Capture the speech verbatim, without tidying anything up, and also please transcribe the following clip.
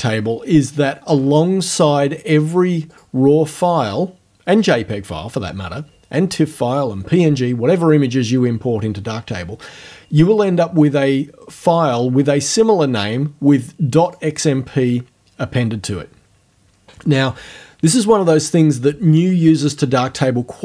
table is that alongside every RAW file, and JPEG file for that matter, and TIFF file and P N G, whatever images you import into Darktable, you will end up with a file with a similar name with .xmp appended to it. Now, this is one of those things that new users to Darktable